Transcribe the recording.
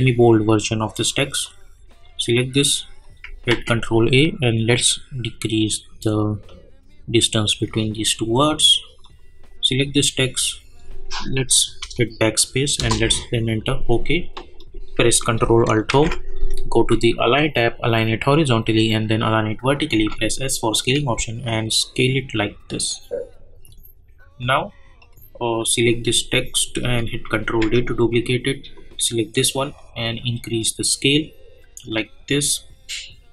any bold version of this text. Select this, hit Ctrl A, and let's decrease the distance between these two words. Select this text, let's hit backspace and let's then enter OK. Press Ctrl Alt O, go to the Align tab, align it horizontally and then align it vertically. Press S for scaling option and scale it like this. Now select this text and hit Ctrl D to duplicate it. Select this one and increase the scale like this.